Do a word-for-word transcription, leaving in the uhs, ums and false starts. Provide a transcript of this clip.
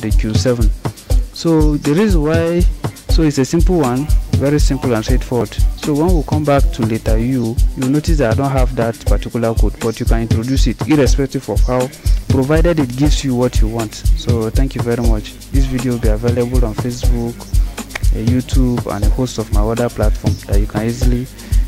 the Q seven. So the reason why, so it's a simple one, very simple and straightforward. So when we come back to letter U, you'll notice that I don't have that particular code, but you can introduce it irrespective of how, provided it gives you what you want. So thank you very much. This video will be available on Facebook, YouTube, and a host of my other platforms that you can easily